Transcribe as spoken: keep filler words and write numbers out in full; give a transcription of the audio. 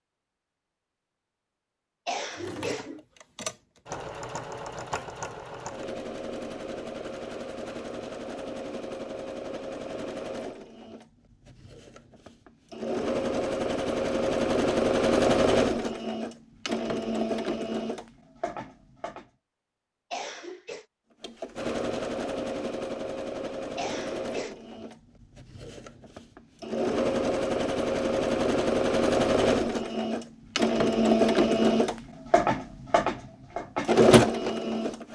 (no speech)